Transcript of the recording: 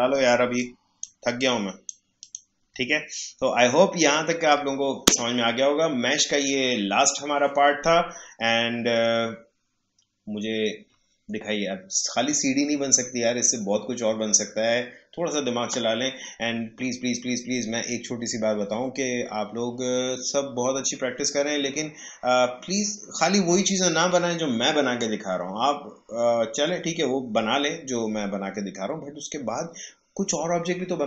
चलो यार अभी थक गया हूं मैं, ठीक है। तो आई होप यहाँ तक आप लोगों को समझ में आ गया होगा। मैश का ये लास्ट हमारा पार्ट था एंड मुझे दिखाइए, अब खाली सीडी नहीं बन सकती यार, इससे बहुत कुछ और बन सकता है, थोड़ा सा दिमाग चला लें। And please please please please मैं एक छोटी सी बात बताऊं कि आप लोग सब बहुत अच्छी प्रैक्टिस कर रहे हैं, लेकिन प्लीज़ खाली वही चीज़ें ना बनाएं जो मैं बना के दिखा रहा हूं। आप चलें ठीक है वो बना लें जो मैं बना के दिखा रहा हूं, बट उसके बाद कुछ और ऑब्जेक्ट भी तो